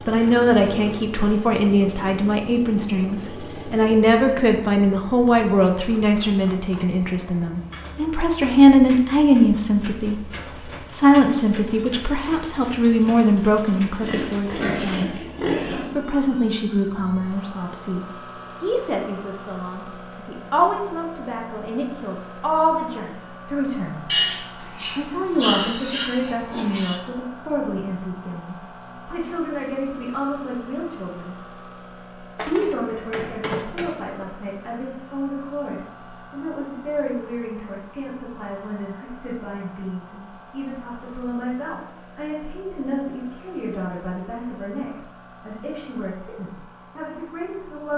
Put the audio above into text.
But I know that I can't keep 24 Indians tied to my apron strings, and I never could find in the whole wide world 3 nicer men to take an interest in them. Anne pressed her hand in an agony of sympathy, silent sympathy which perhaps helped Ruby more than broken and perfect words could have done. But presently she grew calmer and her sobs ceased. He says he's lived so long because he always smoked tobacco and it killed all the germs. To return. I saw you off and took the train back to New York with a horribly empty feeling. My children are getting to be almost like real children. You dormitory started a pillow fight last night of its own accord, and that was very wearying to our scant supply of women who stood by and beamed, and even tossed a pillow myself. I am pained to note that you carry your daughter by the back of her neck, as if she were a kitten. Have it the greatest of love